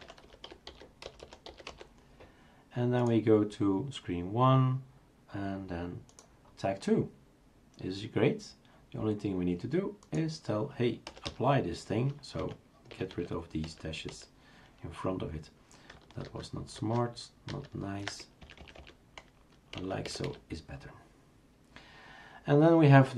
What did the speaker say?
And then we go to screen 1 and then tag 2. This is great. The only thing we need to do is tell, hey, apply this thing. So get rid of these dashes in front of it. That was not smart, not nice. Like so is better. And then we have